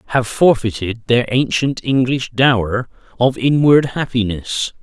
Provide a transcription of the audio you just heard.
have forfeited their ancient English dower of inward happiness.